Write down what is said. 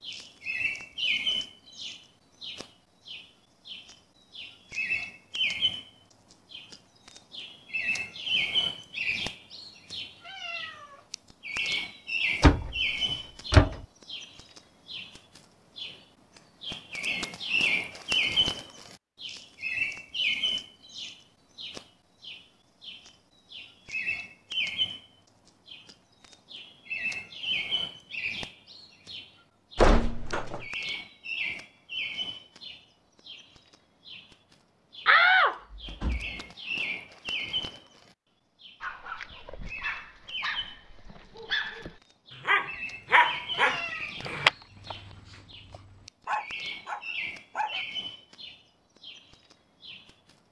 (no speech)